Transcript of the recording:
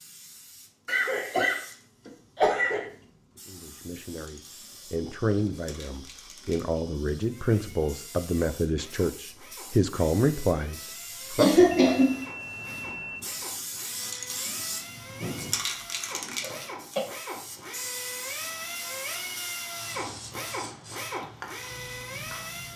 English missionaries and trained by them in all the rigid principles of the Methodist Church. His calm reply,